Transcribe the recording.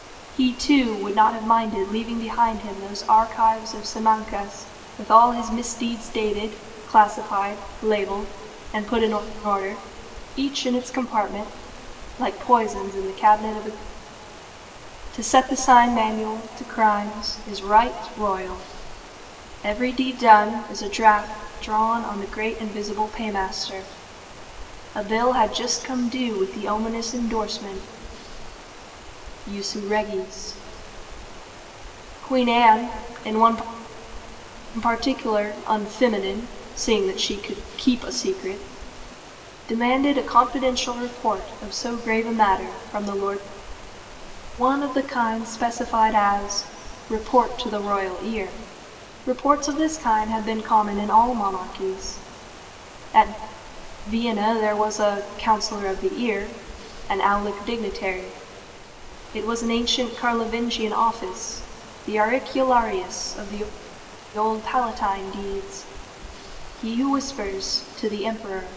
He too would not have minded leaving behind him those archives of Simancas, with all his misdeeds dated, classified, labeled, and put in order, each in its compartment, like poisons in the cabinet of a... To set the sign manual to crimes is right royal. Every deed done is a draft drawn on the great invisible paymaster. A bill had just come due with the ominous endorsement, Jussu Regis. Queen Anne, in one particular unfeminine, seeing that she could keep a secret, demanded a confidential report of so grave a matter from the Lord, one of the kind specified as report to the royal ear. Reports of this kind have been common in all monarchies. At Vienna there was a Counselor of the Ear, an Aulic dignitary. It was an ancient Carlovingian office, the auricularius of the old Palatine deeds, he who whispers to the emperor